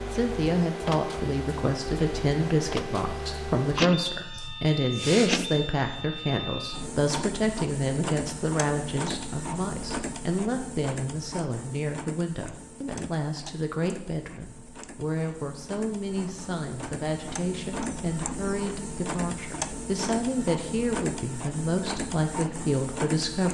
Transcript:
Cynthia had thoughtfully requested a tin biscuit box from the grocer, and in this they packed their candles, thus protecting them against the ravages of mice, and left them in the cellar near the window. At last to the great bedroom, where there were so many signs of agitation and hurried departure, deciding that here would be the most likely field for discovery.